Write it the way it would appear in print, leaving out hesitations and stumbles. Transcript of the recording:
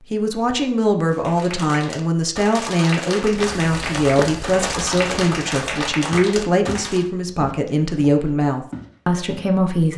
He was watching Milburgh all the time, and when the stout man opened his mouth to yell, he thrust a silk handkerchief, which he drew with lightning speed from his pocket, into the open mouth. Astrid came off easy.